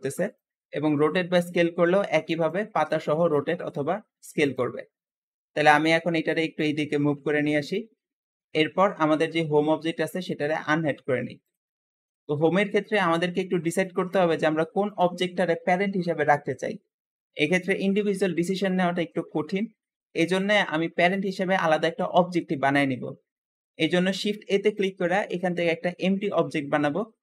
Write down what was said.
করতেছে এবং রোটেট বা স্কেল করলেও একইভাবে পাতা সহ রোটেট অথবা স্কেল করবে। তাহলে আমি এখন এটারে একটু এই দিকে মুভ করে নিয়ে আসি। এরপর আমাদের যে হোম অবজেক্ট আছে সেটারে আনহেড করে নিই। তো হোমের ক্ষেত্রে আমাদেরকে একটু ডিসাইড করতে হবে যে আমরা কোন অবজেক্টটারে প্যারেন্ট হিসেবে রাখতে চাই। এক্ষেত্রে ইন্ডিভিজুয়াল ডিসিশন নেওয়াটা একটু কঠিন, এই জন্য আমি প্যারেন্ট হিসেবে আলাদা একটা অবজেক্টই বানাই নিব। এই জন্য শিফট এতে ক্লিক করে এখান থেকে একটা এমটি অবজেক্ট বানাবো